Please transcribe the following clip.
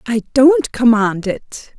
I don't command it.